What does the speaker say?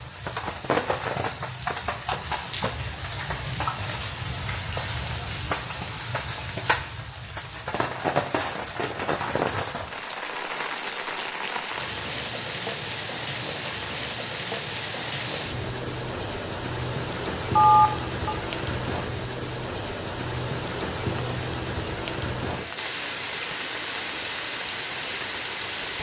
(no speech)